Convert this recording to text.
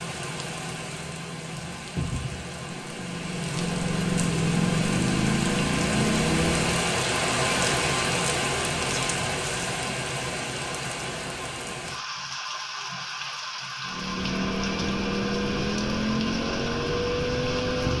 (no speech)